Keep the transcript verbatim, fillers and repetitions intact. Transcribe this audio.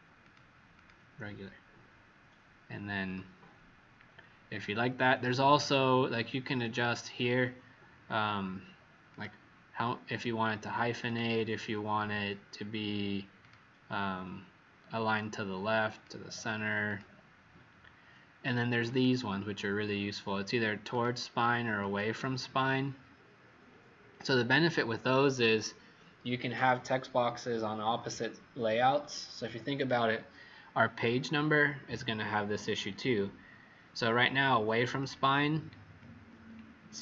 regular. And then if you like that, there's also like you can adjust here, um, like how if you want it to hyphenate, if you want it to be um, aligned to the left, to the center. And then there's these ones which are really useful. It's either towards spine or away from spine. So the benefit with those is you can have text boxes on opposite layouts. So if you think about it, our page number is going to have this issue too. So right now, away from spine,